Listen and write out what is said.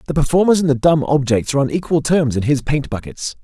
The performers and the dumb objects are on equal terms in his paint buckets.